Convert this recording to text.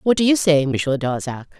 What do you say, Monsieur Darzac?